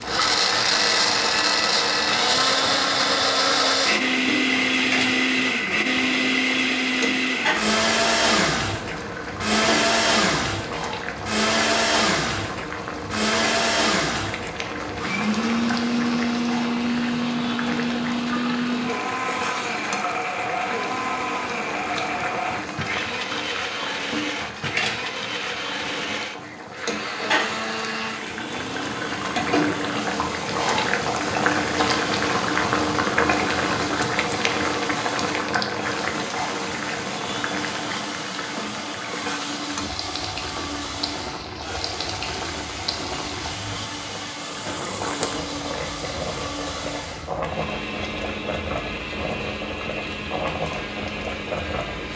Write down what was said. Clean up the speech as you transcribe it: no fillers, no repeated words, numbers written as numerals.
(no speech)